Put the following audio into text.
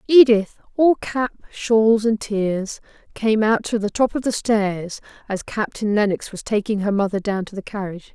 Edith, all cap, shawls and tears, came out to the top of the stairs as Captain Lennox was taking her mother down to the carriage.